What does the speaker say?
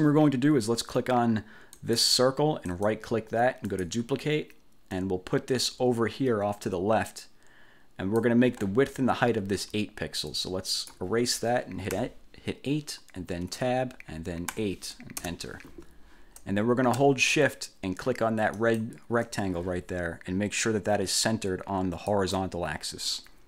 we're going to do is let's click on this circle and right click that and go to duplicate, and we'll put this over here off to the left, and we're going to make the width and the height of this 8 pixels. So let's erase that and hit 8 and then tab and then 8 and enter. And then we're going to hold shift and click on that red rectangle right there and make sure that that is centered on the horizontal axis.